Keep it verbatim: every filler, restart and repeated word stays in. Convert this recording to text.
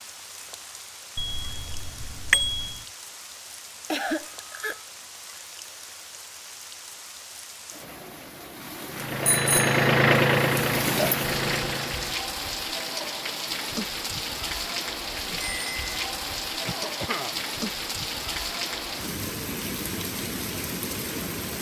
(no speech)